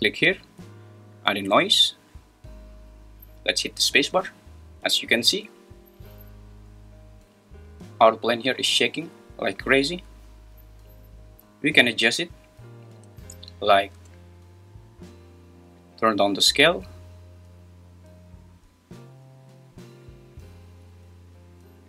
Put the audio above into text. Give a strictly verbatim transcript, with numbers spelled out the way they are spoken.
Click here, add in noise. Let's hit the spacebar. As you can see, our plane here is shaking like crazy. We can adjust it, like turn down the scale,